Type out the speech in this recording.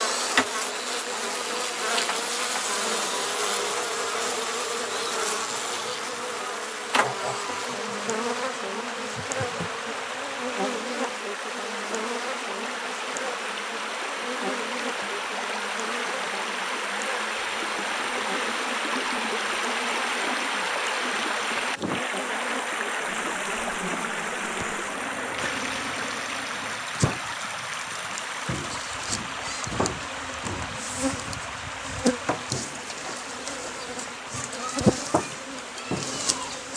(no speech)